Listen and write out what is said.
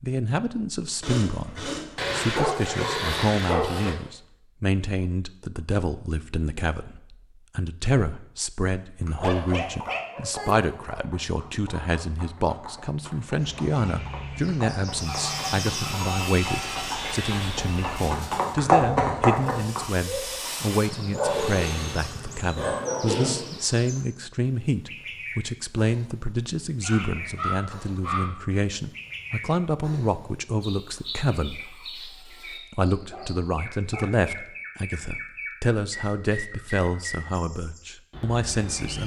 The inhabitants of Spinbronn, superstitious like all mountaineers, maintained that the devil lived in the cavern, and a terror spread in the whole region. The spider crab which your tutor has in his box comes from French Guiana. During their absence, Agatha and I waited, sitting in the chimney corner. It is there, hidden in its web, awaiting its prey in the back of the cavern. Was this same extreme heat which explained the prodigious exuberance of the antediluvian creation? I climbed up on the rock which overlooks the cavern. I looked to the right and to the left. Agatha, tell us how death befell Sir Howard Birch. All my senses